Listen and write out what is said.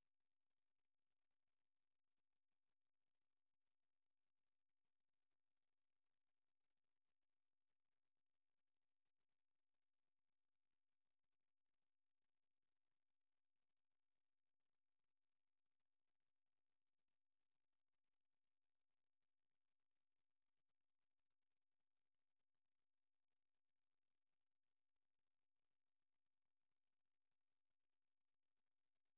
(no speech)